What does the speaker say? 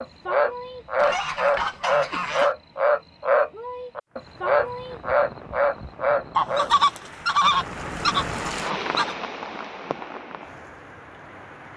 (no speech)